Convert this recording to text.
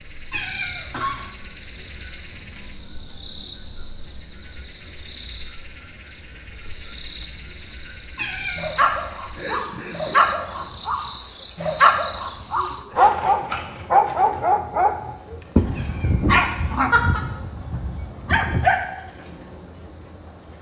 (no speech)